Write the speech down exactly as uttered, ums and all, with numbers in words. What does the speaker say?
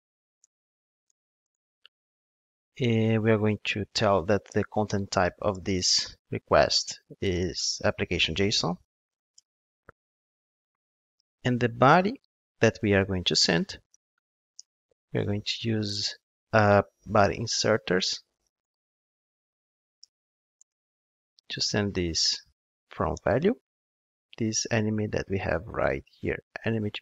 Uh, we are going to tell that the content type of this request is application JSON. And the body that we are going to send, we are going to use uh, body inserters to send this from value, this enemy that we have right here, enemy